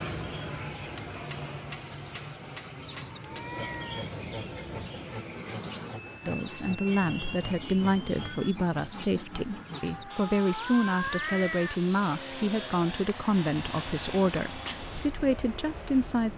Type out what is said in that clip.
And the lamp that had been lighted for Ibarra's safety, for very soon after celebrating Mass he had gone to the convent of his order, situated just inside